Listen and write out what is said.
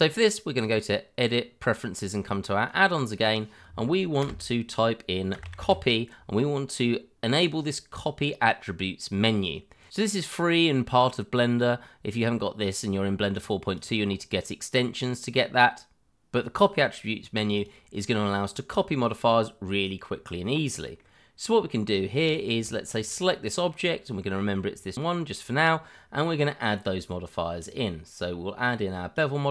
So for this, we're going to go to Edit, Preferences, and come to our add-ons again, and we want to type in copy, and we want to enable this copy attributes menu. So this is free and part of Blender. If you haven't got this and you're in Blender 4.2, you'll need to get extensions to get that. But the copy attributes menu is going to allow us to copy modifiers really quickly and easily. So what we can do here is, let's say, select this object, and we're going to remember it's this one just for now, and we're going to add those modifiers in. So we'll add in our bevel modifier.